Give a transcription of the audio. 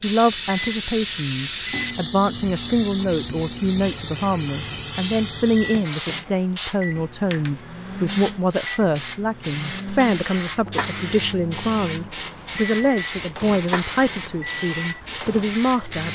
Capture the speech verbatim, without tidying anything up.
He loved anticipations, advancing a single note or a few notes of the harmony, and then filling in the sustained tone or tones with what was at first lacking. Fan becomes a subject of judicial inquiry. It is alleged that the boy was entitled to his freedom because his master had